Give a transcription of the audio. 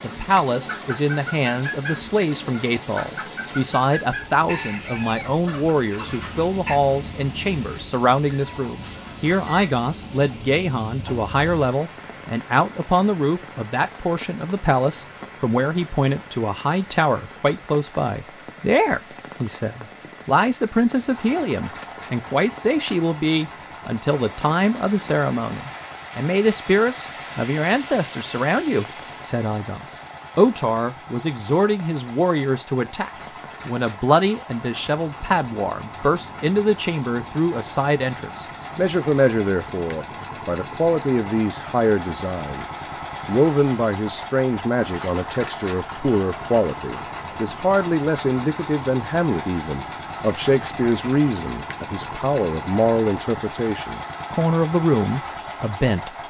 The palace is in the hands of the slaves from Gathol, beside 1,000 of my own warriors who fill the halls and chambers surrounding this room." Here Aigos led Gahan to a higher level, and out upon the roof of that portion of the palace, from where he pointed to a high tower quite close by. "There," he said, "lies the Princess of Helium, and quite safe she will be until the time of the ceremony." "And may the spirits of your ancestors surround you," said Aigos. Otar was exhorting his warriors to attack when a bloody and disheveled Padwar burst into the chamber through a side entrance. "Measure for measure, therefore, by the quality of these higher designs, woven by his strange magic on a texture of poorer quality, is hardly less indicative than Hamlet even, of Shakespeare's reason, of his power of moral interpretation." Corner of the room, a bent,